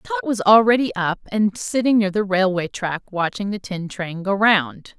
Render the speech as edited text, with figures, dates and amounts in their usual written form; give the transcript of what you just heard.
Tot was already up and sitting near the railway track watching the tin train go round.